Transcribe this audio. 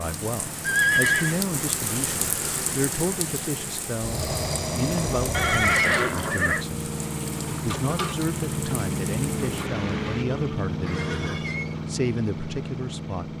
well. As to narrow distribution, we are told that the fishes fell in and about the peninsula of Eastern Mexico. It was not observed at the time that any fish fell in any other part of the neighborhood, save in the particular spot